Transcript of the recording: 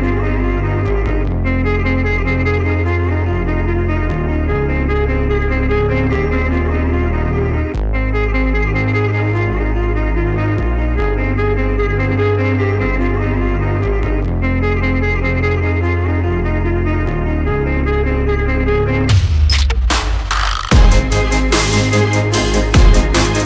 (no speech)